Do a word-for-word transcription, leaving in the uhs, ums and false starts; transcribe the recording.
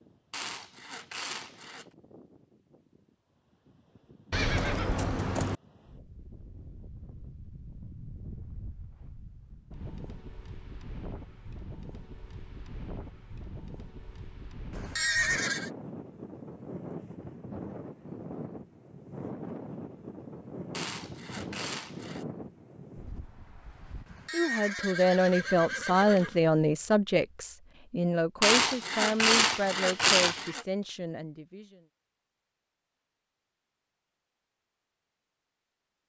Who had till then only felt silently on these subjects. In loquacious families, Bradlaugh caused dissension and division.